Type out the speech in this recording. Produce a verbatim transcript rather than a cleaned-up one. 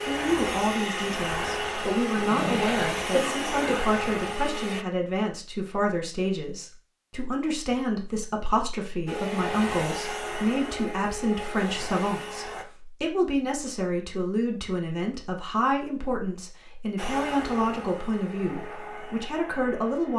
We knew all these details, but we were not aware that since our departure the question had advanced to farther stages. To understand this apostrophe of my uncle's, made to absent French savants, it will be necessary to allude to an event of high importance in a paleontological point of view, which had occurred a little while